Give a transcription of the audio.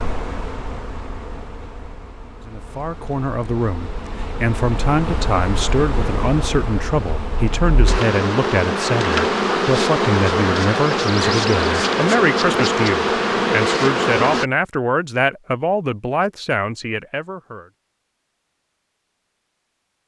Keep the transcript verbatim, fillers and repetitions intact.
In the far corner of the room, and from time to time, stirred with an uncertain trouble, he turned his head and looked at it sadly, reflecting that he would never use it again. A Merry Christmas to you! And Scrooge said often afterwards that, of all the blithe sounds he had ever heard,